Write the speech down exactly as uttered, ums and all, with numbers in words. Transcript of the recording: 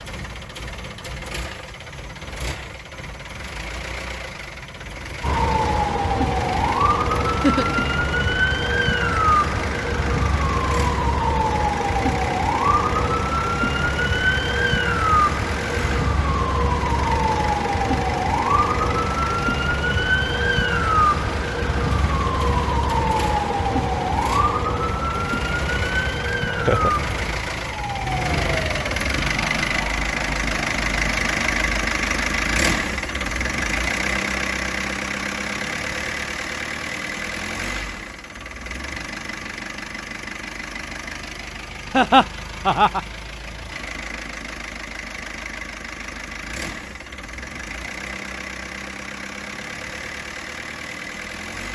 (no speech)